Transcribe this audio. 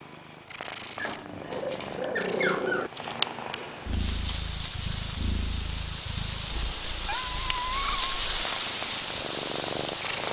(no speech)